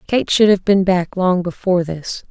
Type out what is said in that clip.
Kate should have been back long before this.